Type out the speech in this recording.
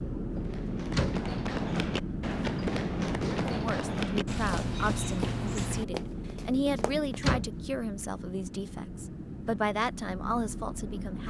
Worse than to be proud, obstinate, and conceited, and he had really tried to cure himself of these defects. But by that time, all his faults had become